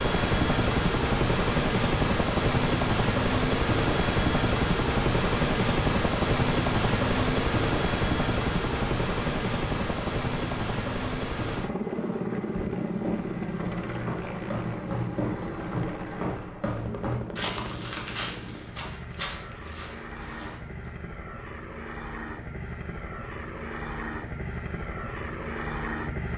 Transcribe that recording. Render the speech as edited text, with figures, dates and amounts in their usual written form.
(no speech)